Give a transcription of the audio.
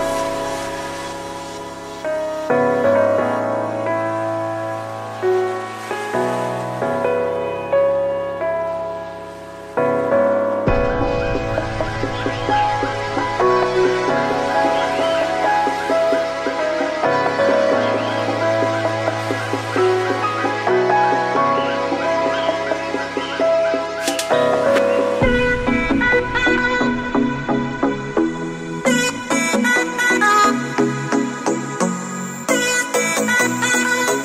(no speech)